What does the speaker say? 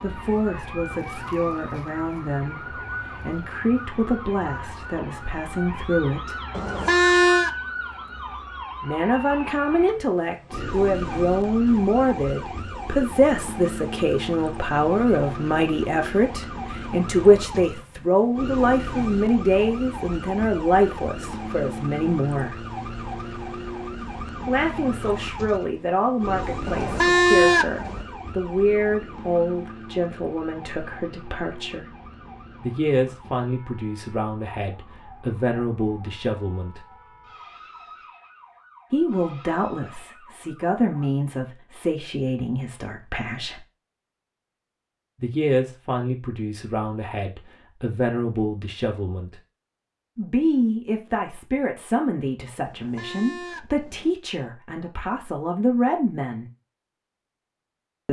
The forest was obscure around them, and creaked with a blast that was passing through it. Men of uncommon intellect, who have grown morbid, possess this occasional power of mighty effort, into which they throw the life of many days and then are lifeless for as many more. Laughing so shrilly that all the marketplace could hear her, the weird old gentlewoman took her departure. The years finally produced around the head a venerable dishevelment. He will doubtless seek other means of satiating his dark passion. The years finally produce around the head a venerable dishevelment. Be, if thy spirit summon thee to such a mission, the teacher and apostle of the red men.